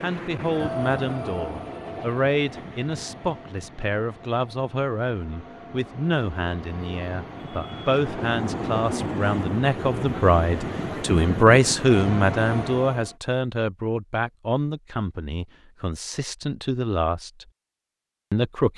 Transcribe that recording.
And behold Madame Dor, arrayed in a spotless pair of gloves of her own, with no hand in the air, but both hands clasped round the neck of the bride, to embrace whom Madame Dor has turned her broad back on the company, consistent to the last, in the crooked